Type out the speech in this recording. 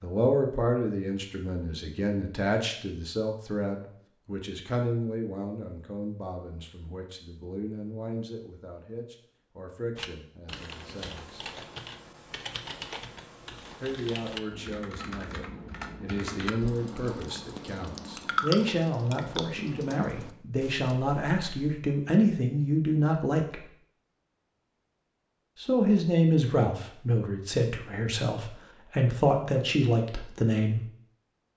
The lower part of the instrument is again attached to the silk thread, which is cunningly wound on coned bobbins, from which the balloon unwinds it without hitch or friction as it ascends. Here the outward show is nothing. It is the inward purpose that counts. They shall not force you to marry. They shall not ask you to do anything you do not like. So his name is Ralph, Mildred said to herself, and thought that she liked the name.